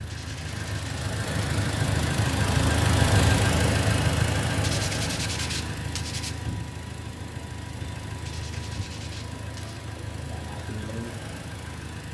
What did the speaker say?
(no speech)